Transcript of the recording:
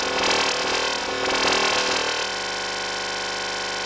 (no speech)